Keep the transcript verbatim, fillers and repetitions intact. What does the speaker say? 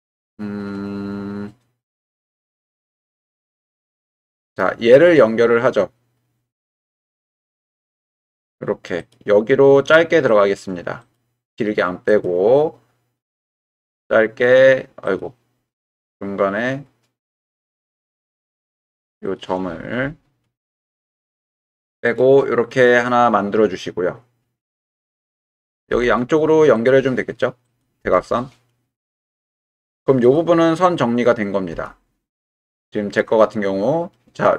음, 자, 얘를 연결을 하죠. 이렇게 여기로 짧게 들어가겠습니다. 길게 안 빼고 짧게, 아이고, 중간에 요 점을 빼고 이렇게 하나 만들어 주시고요. 여기 양쪽으로 연결해 주면 되겠죠? 대각선. 그럼 요 부분은 선 정리가 된 겁니다. 지금 제 거 같은 경우, 자,